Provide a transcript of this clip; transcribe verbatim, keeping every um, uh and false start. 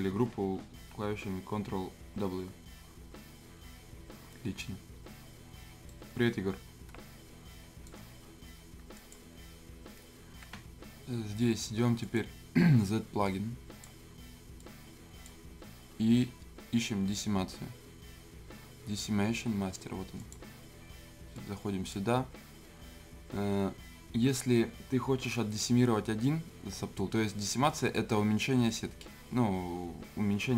или группу клавишами контрол дабл ю. Отлично. Привет, Игорь. Здесь идем теперь Z-плагин и ищем десимацию. Decimation Master, вот он. Заходим сюда. Если ты хочешь отдесимировать один сабтул, то есть десимация — это уменьшение сетки. Ну, уменьшение